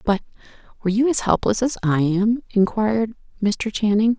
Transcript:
"But were you as helpless as I am?" inquired Mr. Channing.